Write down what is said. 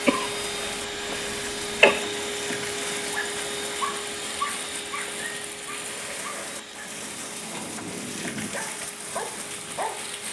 (no speech)